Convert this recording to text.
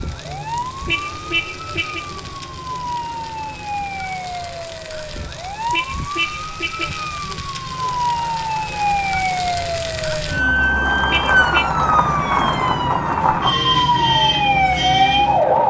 (no speech)